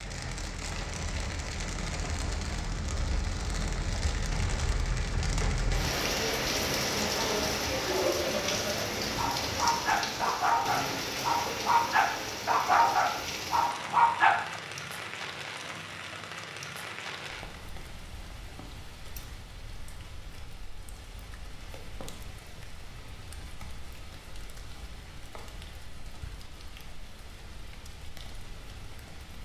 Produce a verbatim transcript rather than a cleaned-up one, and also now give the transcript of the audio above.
(no speech)